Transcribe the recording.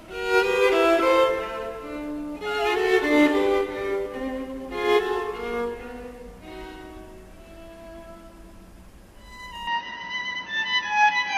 (no speech)